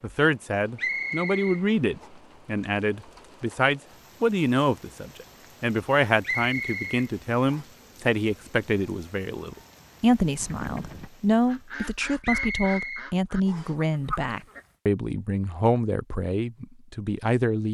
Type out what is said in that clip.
The third said nobody would read it, and added, "Besides, what do you know of the subject?" And before I had time to begin to tell him, said he expected it was very little. Anthony smiled. No, if the truth must be told, Anthony grinned back. Bravely bring home their prey to be either